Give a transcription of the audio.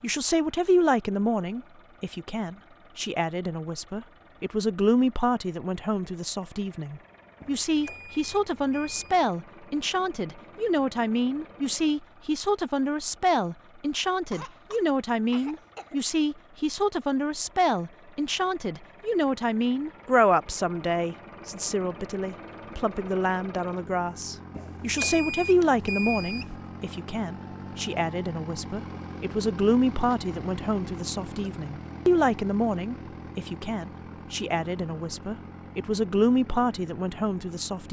You shall say whatever you like in the morning, if you can," she added in a whisper. It was a gloomy party that went home through the soft evening. "You see, he's sort of under a spell. Enchanted. You know what I mean. You see, he's sort of under a spell. Enchanted. You know what I mean. You see, he's sort of under a spell. Enchanted. You know what I mean." "Grow up some day," said Cyril bitterly, plumping the lamb down on the grass. "You shall say whatever you like in the morning, if you can," she added in a whisper. It was a gloomy party that went home through the soft evening. "You like in the morning, if you can," she added in a whisper. It was a gloomy party that went home through the soft